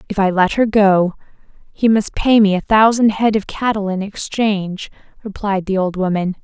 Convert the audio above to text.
If I let her go, he must pay me 1,000 head of cattle in exchange," replied the old woman.